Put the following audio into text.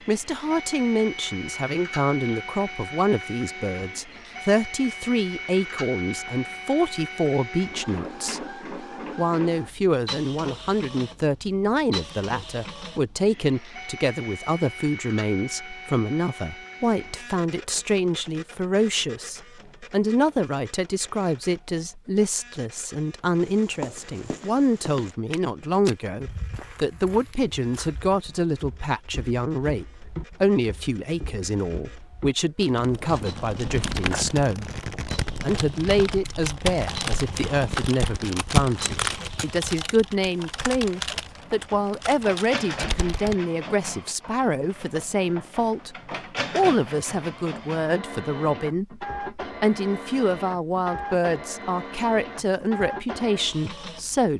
Mr. Harting mentions having found in the crop of one of these birds 33 acorns and 44 beech nuts, while no fewer than 139 of the latter were taken, together with other food remains, from another. White found it strangely ferocious, and another writer describes it as listless and uninteresting. One told me not long ago that the wood pigeons had got at a little patch of young rape, only a few acres in all, which had been uncovered by the drifting snow, and had laid it as bare as if the earth had never been planted. It does his good name cling that while ever ready to condemn the aggressive sparrow for the same fault, all of us have a good word for the robin, and in few of our wild birds are character and reputation so